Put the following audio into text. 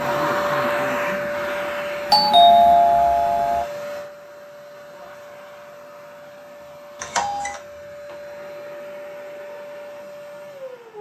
(no speech)